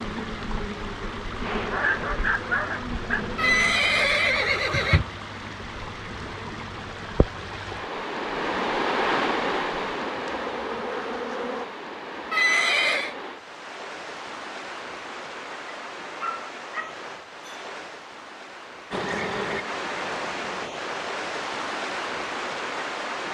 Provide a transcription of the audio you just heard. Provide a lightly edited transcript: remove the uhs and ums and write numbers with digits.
(no speech)